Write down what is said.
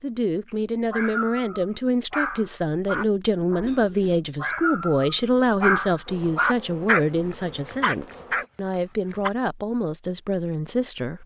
The Duke made another memorandum to instruct his son that no gentleman above the age of a schoolboy should allow himself to use such a word in such a sense. I have been brought up almost as brother and sister.